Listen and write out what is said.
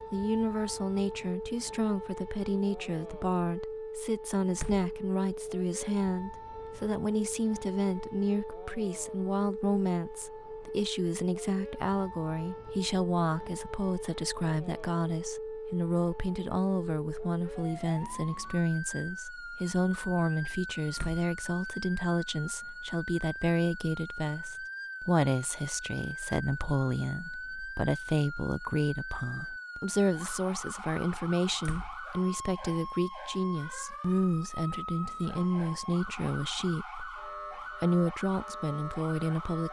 The universal nature, too strong for the petty nature of the bard, sits on his neck and writes through his hand, so that when he seems to vent mere caprice and wild romance, the issue is an exact allegory. He shall walk, as the poets have described that goddess, in a robe painted all over with wonderful events and experiences. His own form and features by their exalted intelligence shall be that variegated vest. "What is history," said Napoleon, "but a fable agreed upon?" Observe the sources of our information in respect to the Greek genius. Ruse entered into the inmost nature of a sheep. I knew a draughtsman employed in a public